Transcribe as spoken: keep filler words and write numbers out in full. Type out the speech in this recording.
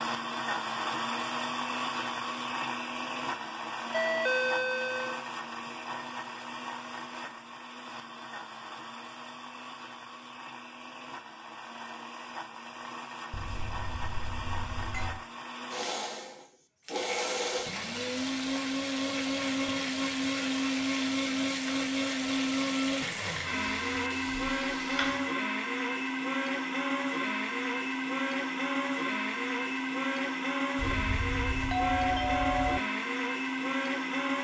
(no speech)